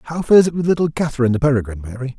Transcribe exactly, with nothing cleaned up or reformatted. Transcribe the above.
How fares it with little Catherine the peregrine, Mary?